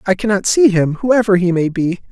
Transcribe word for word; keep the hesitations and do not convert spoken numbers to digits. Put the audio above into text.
I cannot see him, whoever he may be.